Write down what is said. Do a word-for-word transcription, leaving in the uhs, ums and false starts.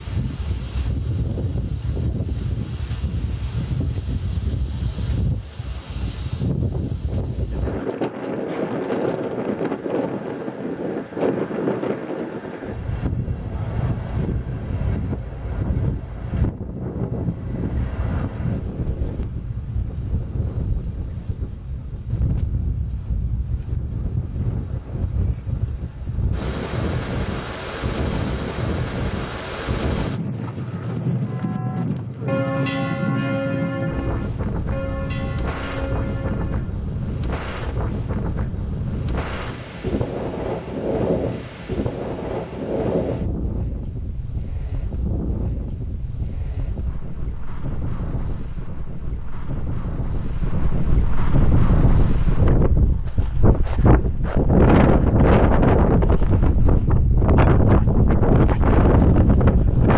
(no speech)